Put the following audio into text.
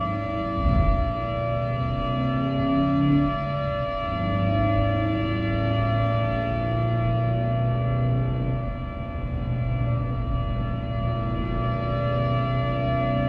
(no speech)